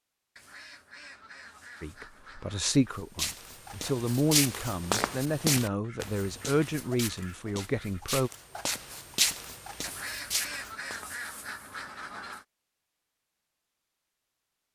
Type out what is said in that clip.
but a secret one. Until the morning comes, then let him know that there is urgent reason for your getting